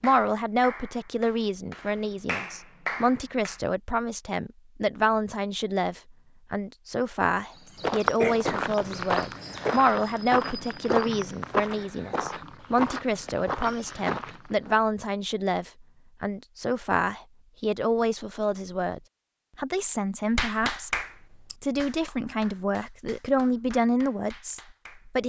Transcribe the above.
Morrel had no particular reason for uneasiness. Monte Cristo had promised him that Valentine should live, and so far he had always fulfilled his word. Morrel had no particular reason for uneasiness. Monte Cristo had promised him that Valentine should live, and so far he had always fulfilled his word. Had they sent him, perhaps, to do a different kind of work that could only be done in the woods? But